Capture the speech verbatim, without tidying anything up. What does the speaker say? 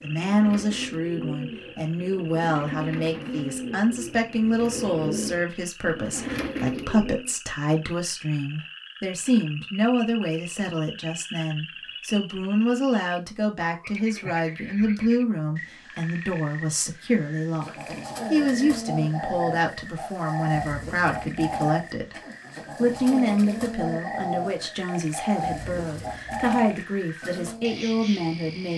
The man was a shrewd one, and knew well how to make these unsuspecting little souls serve his purpose, like puppets tied to a string. There seemed no other way to settle it just then, so Bruin was allowed to go back to his rug in the blue room, and the door was securely locked. He was used to being pulled out to perform whenever a crowd could be collected. Lifting an end of the pillow under which Jonesy's head had burrowed, to hide the grief that his eight-year-old manhood made